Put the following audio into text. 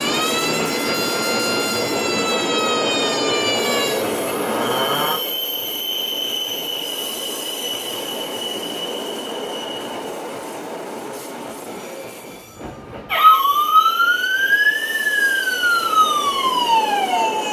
(no speech)